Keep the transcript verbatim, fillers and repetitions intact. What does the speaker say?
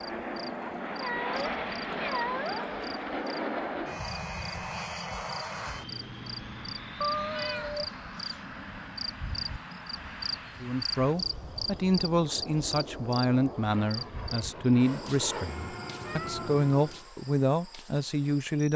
To and fro, at intervals in such violent manner as to need restraint. That's going off without, as he usually